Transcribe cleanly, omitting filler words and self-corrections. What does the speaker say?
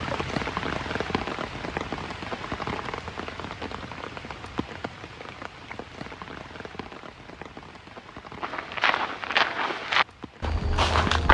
(no speech)